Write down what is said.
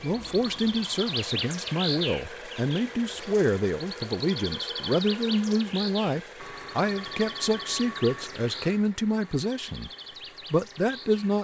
though forced into service against my will, and made to swear the oath of allegiance rather than lose my life, I have kept such secrets as came into my possession. But that does not